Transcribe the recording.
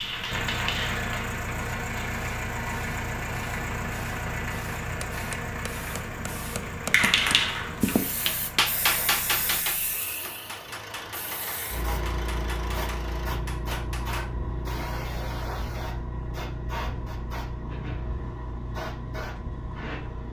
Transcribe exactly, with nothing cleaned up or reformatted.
(no speech)